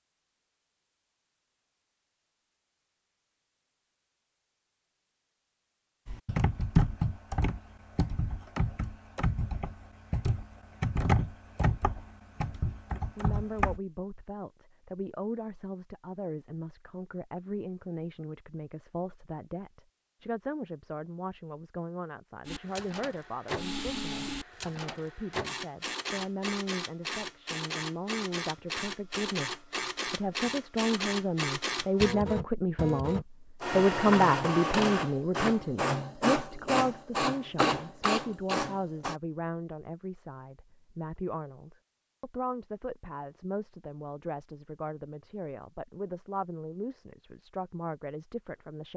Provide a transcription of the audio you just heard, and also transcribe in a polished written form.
Remember what we both felt, that we owed ourselves to others and must conquer every inclination which could make us false to that debt. She got so much absorbed in watching what was going on outside that she hardly heard her father when he spoke to her, telling her to repeat what he said. There are memories and affections and longings after perfect goodness that have such a strong hold on me, they would never quit me for long. They would come back and be pain to me, repentance. Mist clouds the sunshine, smoky dwarf houses have we round on every side. Matthew Arnold. People thronged the footpaths, most of them well dressed as regarded the material, but with a slovenly looseness which struck Margaret as different from the